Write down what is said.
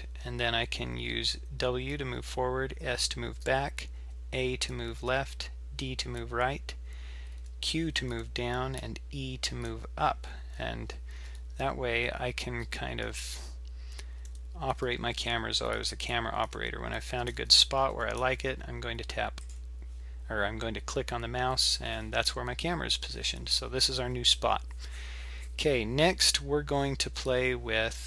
and then I can use W to move forward, S to move back, A to move left, D to move right, Q to move down, and E to move up. And that way I can kind of operate my camera as though I was a camera operator. When I found a good spot where I like it, I'm going to click on the mouse, and that's where my camera is positioned. So this is our new spot. Okay, next we're going to play with